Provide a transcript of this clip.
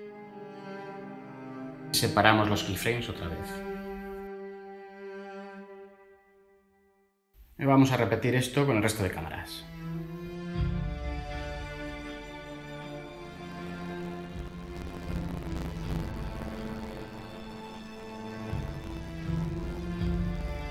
Separamos los keyframes otra vez. Y vamos a repetir esto con el resto de cámaras.